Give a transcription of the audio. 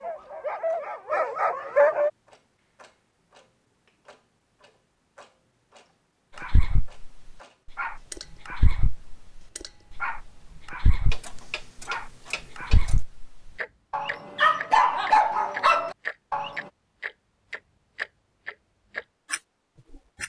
(no speech)